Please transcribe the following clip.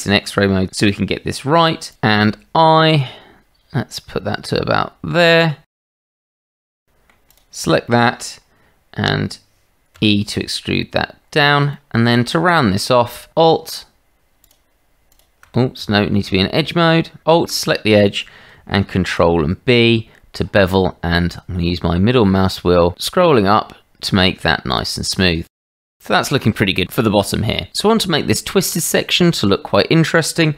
in X-ray mode so we can get this right. And let's put that to about there. Select that and E to extrude that down. And then to round this off, Alt, oops, no, it needs to be in edge mode. Alt, select the edge and Control and B to bevel. And I'm going to use my middle mouse wheel scrolling up to make that nice and smooth. So that's looking pretty good for the bottom here. So I want to make this twisted section to look quite interesting.